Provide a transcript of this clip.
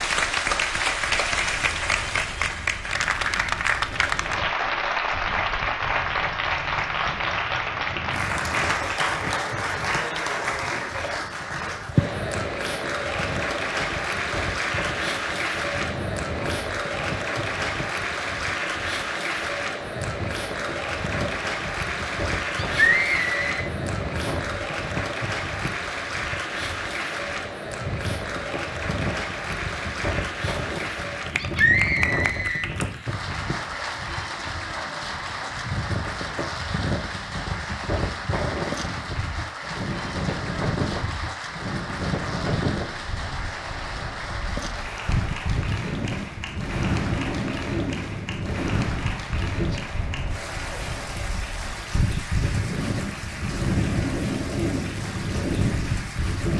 (no speech)